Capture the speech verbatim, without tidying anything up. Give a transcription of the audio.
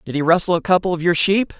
Did he rustle a couple of your sheep?